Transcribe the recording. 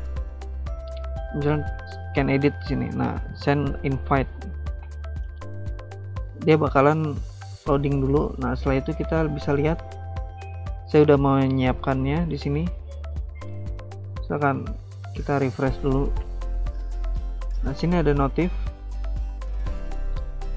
misalnya can edit sini. Nah, send invite, dia bakalan loading dulu. Nah, setelah itu kita bisa lihat saya udah mau menyiapkannya di sini. Misalkan kita refresh dulu. Nah, sini ada notif.